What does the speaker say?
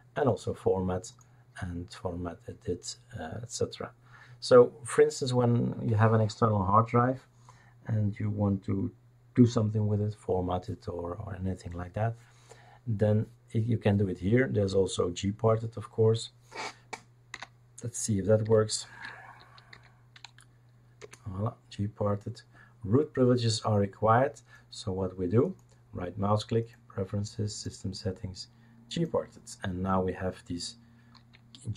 and also format and format, edit, etc. So for instance, when you have an external hard drive and you want to do something with it, format it or anything like that, then you can do it here. There's also Gparted, of course. Let's see if that works. Voila, Gparted. Root privileges are required. So what we do, right mouse click, preferences, system settings, Gparted. And now we have these